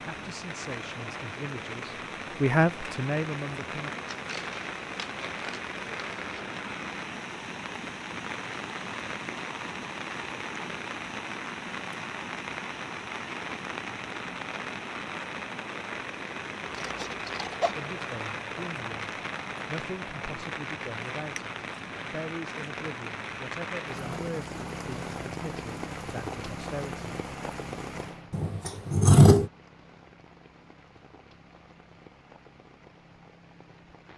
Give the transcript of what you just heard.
After sensations and images, we have to name among the connectors. Nothing can possibly be done without it. Buries in oblivion whatever is unworthy of being admitted back to posterity.